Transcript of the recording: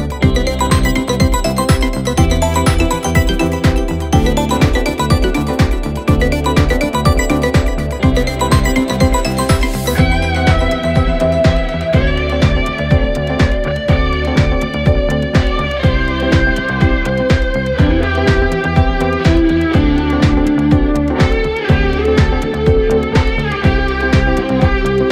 (no speech)